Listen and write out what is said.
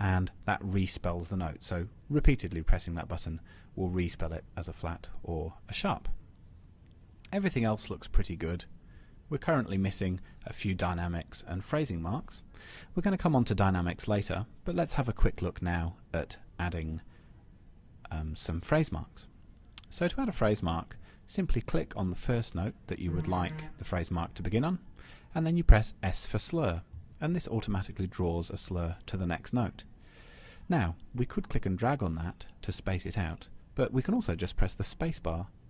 and that respells the note. So repeatedly pressing that button will respell it as a flat or a sharp. Everything else looks pretty good. We're currently missing a few dynamics and phrasing marks. We're going to come on to dynamics later, but let's have a quick look now at adding some phrase marks. So to add a phrase mark, simply click on the first note that you would like the phrase mark to begin on, and then you press S for slur, and this automatically draws a slur to the next note. Now, we could click and drag on that to space it out, but we can also just press the space bar